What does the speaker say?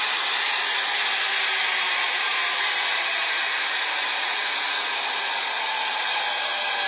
(no speech)